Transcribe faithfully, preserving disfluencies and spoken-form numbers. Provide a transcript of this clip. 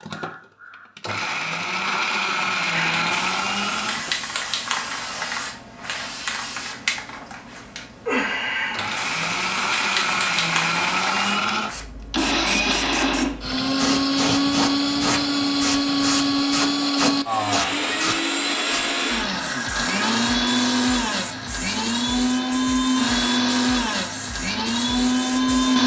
(no speech)